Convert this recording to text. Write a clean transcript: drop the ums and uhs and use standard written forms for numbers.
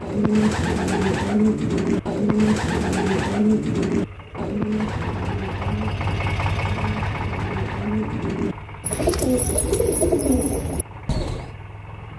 (no speech)